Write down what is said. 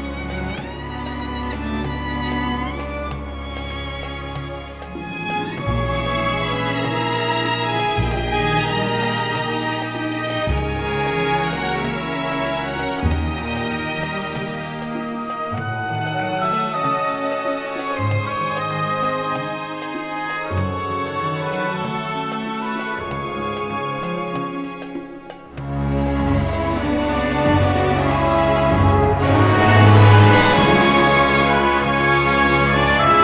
(no speech)